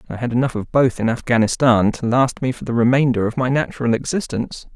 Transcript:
I had enough of both in Afghanistan to last me for the remainder of my natural existence.